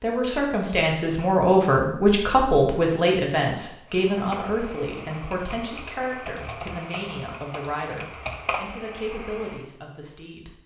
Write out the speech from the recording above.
There were circumstances, moreover, which, coupled with late events, gave an unearthly and portentous character to the mania of the rider and to the capabilities of the steed.